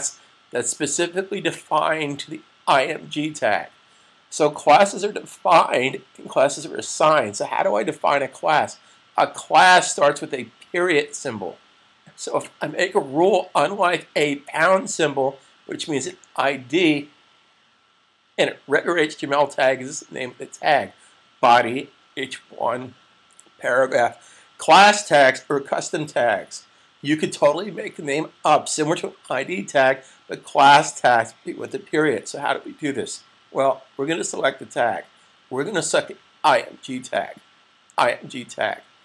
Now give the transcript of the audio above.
that's specifically defined to the IMG tag. So classes are defined and classes are assigned. So how do I define a class? A class starts with a period symbol. So if I make a rule, unlike a pound symbol, which means an ID, and a regular HTML tag is the name of the tag. Body, H1, paragraph. Class tags are custom tags. You could totally make the name up, similar to an ID tag, but class tags with a period. So how do we do this? Well, we're going to select the tag. We're going to select the IMG tag. IMG tag.